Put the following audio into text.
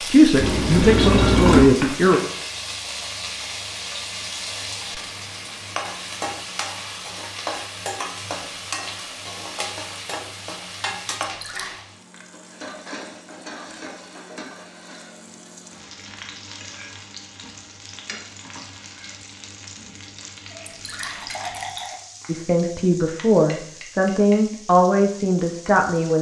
Cusick depicts on the story as the era. Things to you before, something always seemed to stop me when